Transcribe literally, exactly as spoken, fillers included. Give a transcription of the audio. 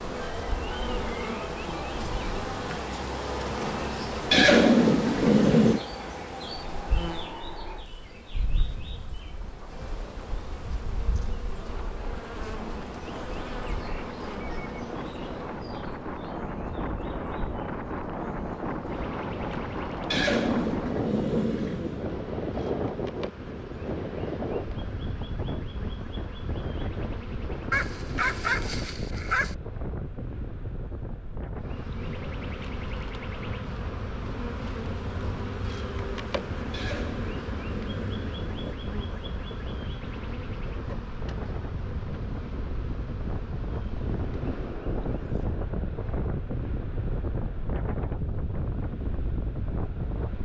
(no speech)